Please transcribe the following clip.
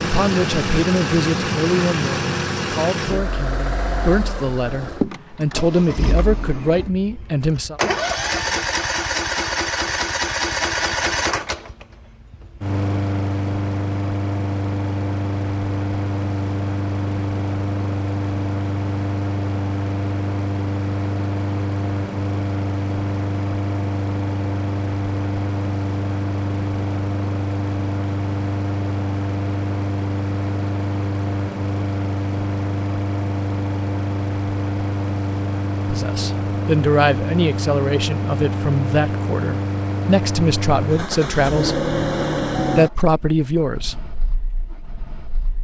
Upon which I paid him a visit early one morning, called for a candle, burnt the letter, and told him if he ever could write me and himself possess, then derive any acceleration of it from that quarter. "Next, Miss Trotwood," said Traddles, "that property of yours."